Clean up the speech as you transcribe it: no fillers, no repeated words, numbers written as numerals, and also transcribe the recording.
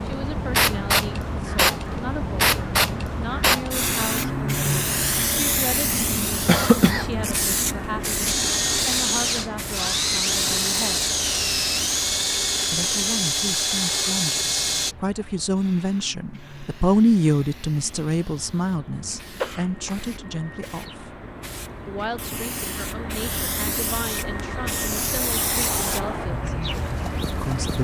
She was a personality, not a vulture, not merely callous or rude. She dreaded to be she had a wish for happiness, and the heart was after all stronger than the head. Little one, please stand strong. Quite of his own invention, the pony yielded to Mr. Abel's mildness and trotted gently off. The wild strength of her own nature had divined and shrunk in the similar streets of Delafield.